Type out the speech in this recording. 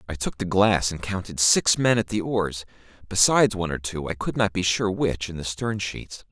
I took the glass and counted 6 men at the oars, besides 1 or 2 I could not be sure which in the stern sheets.